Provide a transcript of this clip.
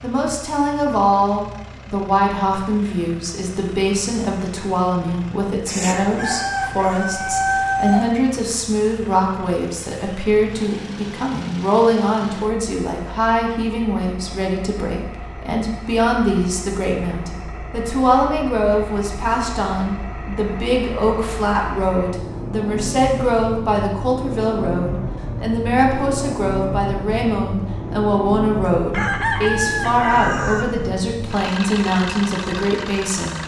The most telling of all the wide Hoffman views is the basin of the Tuolumne with its meadows, forests, and hundreds of smooth rock waves that appear to be coming, rolling on towards you like high, heaving waves ready to break, and beyond these, the great mountain. The Tuolumne Grove was passed on the Big Oak Flat Road, the Merced Grove by the Coulterville Road, and the Mariposa Grove by the Raymond and Wawona Road, ace far out over the desert plains and mountains of the Great Basin.